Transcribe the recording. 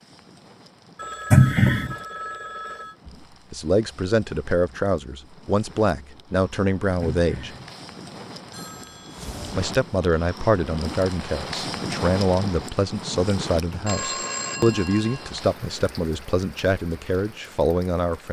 His legs presented a pair of trousers, once black, now turning brown with age. My stepmother and I parted on the garden terrace, which ran along the pleasant southern side of the house. The privilege of using it to stop my stepmother's pleasant chat in the carriage following on our